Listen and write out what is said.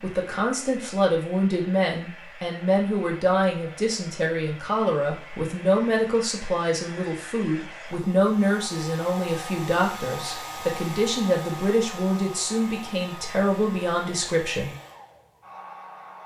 With the constant flood of wounded men, and men who were dying of dysentery and cholera, with no medical supplies and little food, with no nurses and only a few doctors, the condition of the British wounded soon became terrible beyond description.